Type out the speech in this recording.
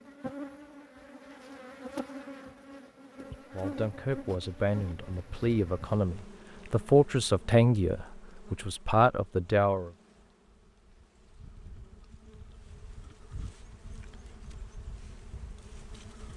While Dunkirk was abandoned on the plea of economy, the fortress of Tangier, which was part of the dower